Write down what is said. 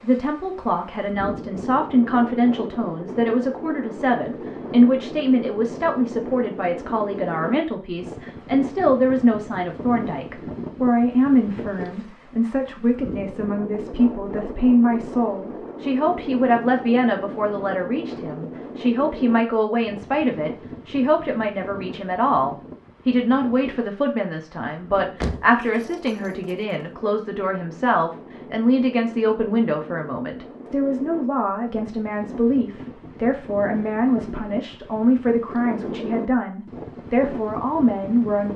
The temple clock had announced in soft and confidential tones that it was 7:15, in which statement it was stoutly supported by its colleague on our mantelpiece, and still there was no sign of Thorndyke. "For I am infirm, and such wickedness among this people doth pain my soul." She hoped he would have left Vienna before the letter reached him. She hoped he might go away in spite of it. She hoped it might never reach him at all. He did not wait for the footman this time, but, after assisting her to get in, closed the door himself, and leaned against the open window for a moment. "There was no law against a man's belief. Therefore a man was punished only for the crimes which he had done. Therefore all men were